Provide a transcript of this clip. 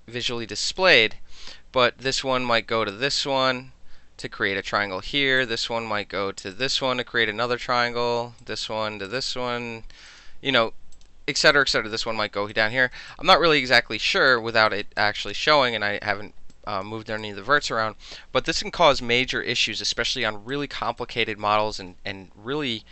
visually displayed, but this one might go to this one to create a triangle here, this one might go to this one to create another triangle, this one to this one, you know, etc., etc. This one might go down here. I'm not really exactly sure without it actually showing, and I haven't moved any of the verts around, but this can cause major issues, especially on really complicated models and really